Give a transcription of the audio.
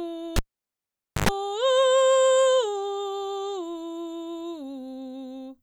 (no speech)